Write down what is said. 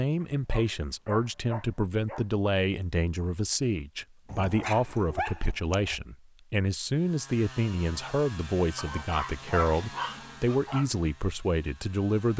same impatience urged him to prevent the delay and danger of a siege by the offer of a capitulation, and as soon as the Athenians heard the voice of the Gothic herald, they were easily persuaded to deliver